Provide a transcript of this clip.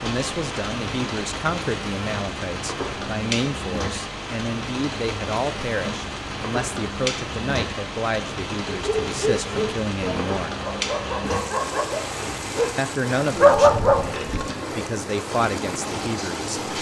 When this was done, the Hebrews conquered the Amalekites by main force, and indeed they had all perished, unless the approach of the night had obliged the Hebrews to desist from killing any more. After none of them, because they fought against the Hebrews.